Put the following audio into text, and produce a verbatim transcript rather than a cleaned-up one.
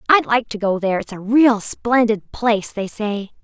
I'd like to go there. It's a real splendid place, they say.